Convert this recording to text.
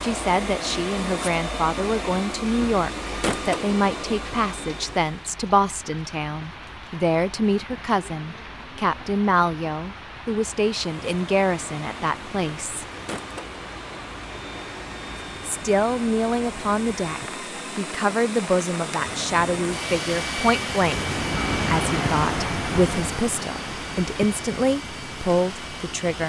She said that she and her grandfather were going to New York, that they might take passage thence to Boston town, there to meet her cousin, Captain Malyoe, who was stationed in garrison at that place. Still kneeling upon the deck, he covered the bosom of that shadowy figure point blank, as he thought, with his pistol, and instantly pulled the trigger.